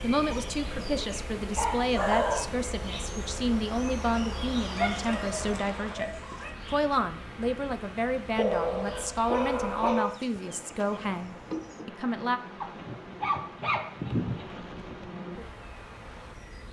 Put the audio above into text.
The moment was too propitious for the display of that discursiveness which seemed the only bond of union among tempers so divergent. Toil on, labor like a very bandog, and let scholarment and all Malthusiasts go hang. You come at last.